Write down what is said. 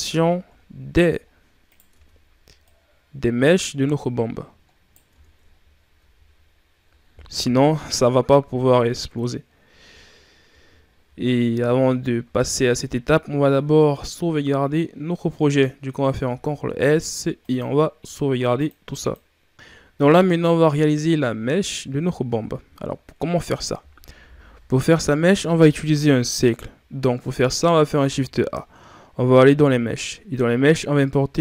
des mèches de notre bombe. Sinon, ça va pas pouvoir exploser. Et avant de passer à cette étape, on va d'abord sauvegarder notre projet. Du coup, on va faire un CTRL S et on va sauvegarder tout ça. Donc là, maintenant, on va réaliser la mèche de notre bombe. Alors, comment faire ça? Pour faire sa mèche, on va utiliser un cercle. Donc, pour faire ça, on va faire un Shift A. On va aller dans les mèches. Et dans les mèches, on va importer